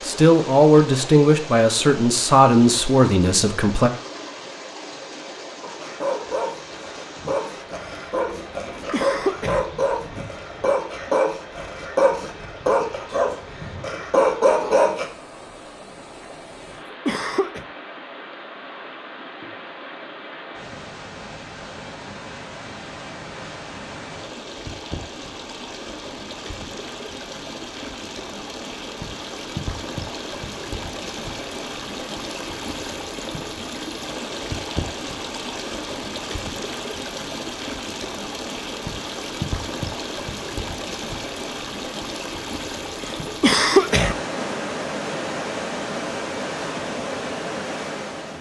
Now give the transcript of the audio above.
Still, all were distinguished by a certain sodden swarthiness of complexion.